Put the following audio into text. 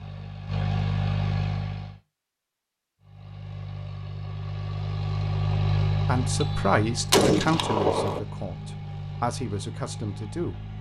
and surprised the countenance of the court, as he was accustomed to do.